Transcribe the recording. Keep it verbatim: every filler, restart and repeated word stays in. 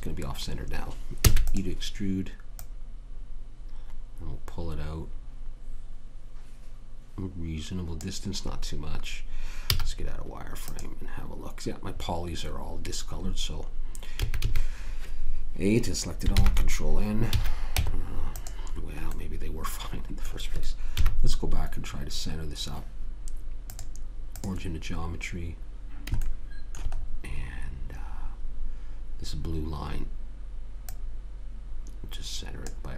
going to be off center now. E to extrude, and we'll pull it out a reasonable distance, not too much. Let's get out a wireframe and have a look. Yeah, my polys are all discolored, so A to select it all, Control N. Uh, well, maybe they were fine in the first place. Let's go back and try to center this up. Origin to geometry, and uh, this blue line, just center it by